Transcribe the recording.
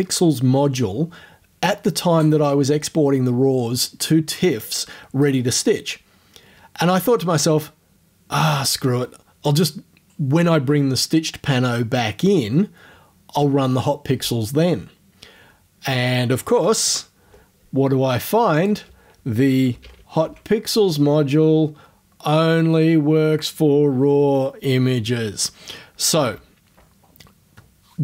Pixels module at the time that I was exporting the raws to TIFFs ready to stitch. And I thought to myself, screw it. I'll just, when I bring the stitched pano back in, I'll run the hot pixels then. And of course, what do I find? The hot pixels module only works for raw images. So